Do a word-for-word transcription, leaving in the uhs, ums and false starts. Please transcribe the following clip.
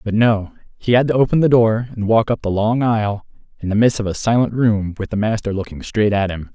But no, he had to open the door and walk up the long aisle in the midst of a silent room with the master looking straight at him.